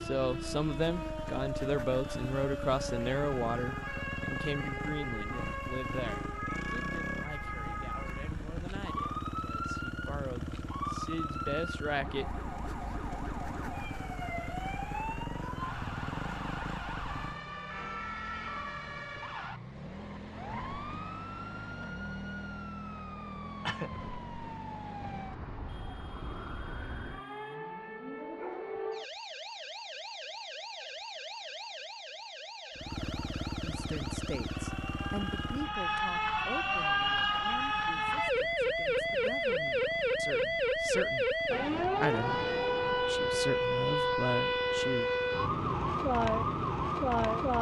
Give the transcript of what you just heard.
So some of them got into their boats and rowed across the narrow water and came to Greenland and lived there. Sid didn't like Harry Goward any more than I did, because he borrowed Sid's best racket. States, and the people talk openly of armed resistance against the government. Certain. I don't know what she was certain of, but she... Fly.